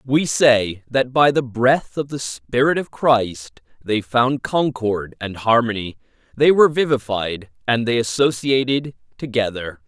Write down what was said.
We say that by the breath of the Spirit of Christ, they found concord and harmony. They were vivified, and they associated together.